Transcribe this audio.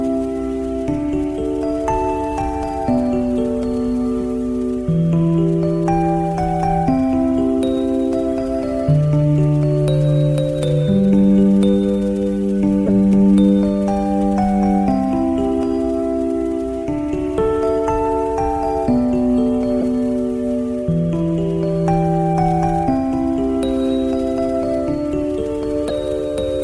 (no speech)